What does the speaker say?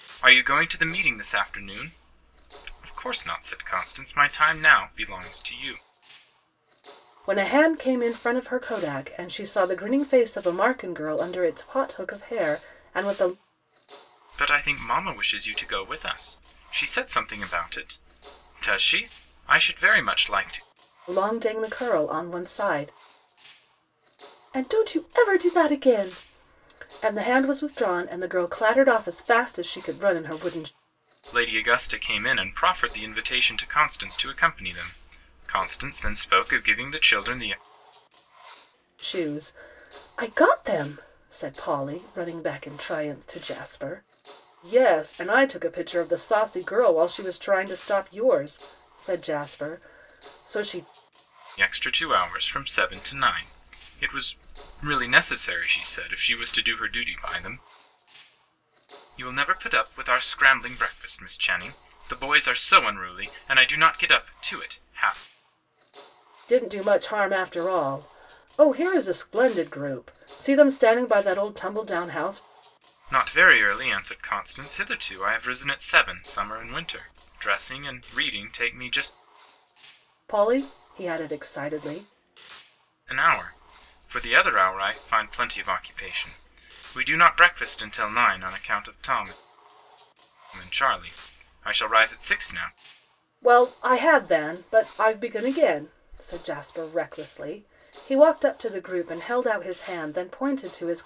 Are you going to the meeting this afternoon? Of course not, said Constance. My time now belongs to you. When a hand came in front of her kodak, and she saw the grinning face of a Marken girl under its pot-hook of hair, and with a... But I think Mamma wishes you to go with us. She said something about it. Does she? I should very much like to. Long dangling curl on one side. And don't you ever do that again! And the hand was withdrawn, and the girl clattered off as fast as she could run in her wooden... Lady Augusta came in and proffered the invitation to Constance to accompany them. Constance then spoke of giving the children the... shoes. I got them, said Polly, running back in triumph to Jasper. Yes, and I took a picture of the saucy girl while she was trying to stop yours, said Jasper. So she... The extra 2 hours from 7 to 9. It was really necessary, she said, if she was to do her duty by them. You will never put up with our scrambling breakfast, Miss Channing. The boys are so unruly, and I do not get up to it half. Didn't do much harm after all. Oh, here is a splendid group. See them standing by that old tumble-down house? Not very early, answered Constance. Hitherto I have risen at 7, summer and winter. Dressing and reading take me just... Polly, he added excitedly. An hour. For the other hour I find plenty of occupation. We do not breakfast until 9 on account of Tom and Charlie. I shall rise at 6 now. Well, I had then, but I've begun again, said Jasper recklessly. He walked up to the group and held out his hand, then pointed to his...